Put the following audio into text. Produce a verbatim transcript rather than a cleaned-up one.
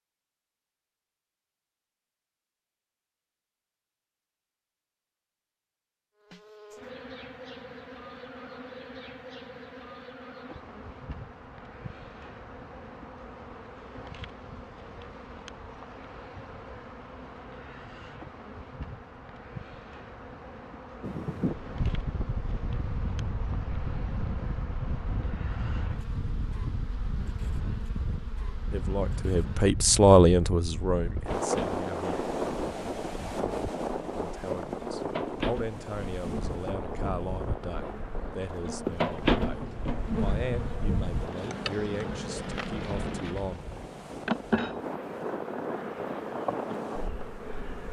They've liked to have peeped slyly into his room and seen how intelligence. Old Antonio was allowed a car line a day. That is the only day. I am, you may believe, very anxious to keep off too long.